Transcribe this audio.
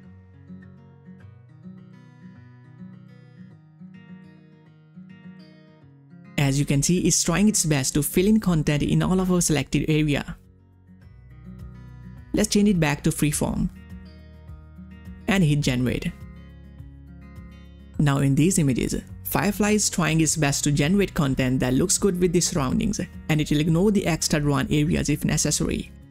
As you can see, it's trying its best to fill in content in all of our selected area. Let's change it back to freeform and hit generate. Now in these images, Firefly is trying its best to generate content that looks good with the surroundings, and it will ignore the extra drawn areas if necessary.